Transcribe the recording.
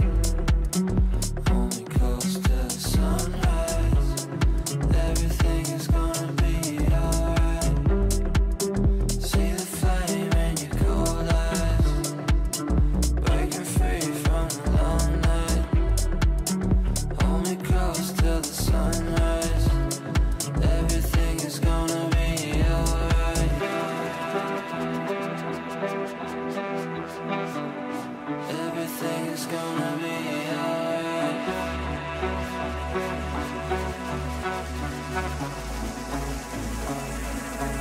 (no speech)